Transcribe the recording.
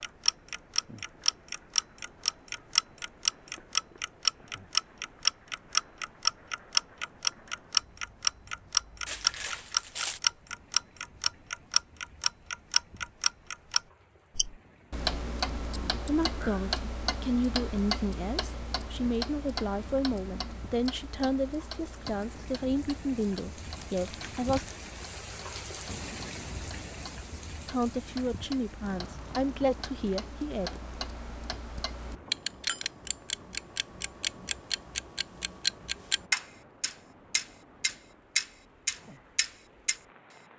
"Do not go. Can you do anything else?" She made no reply for a moment. Then she turned a listless glance to the rain-beaten window. "Yes, I was to counterview Jimmy Brance. I am glad to hear," he added.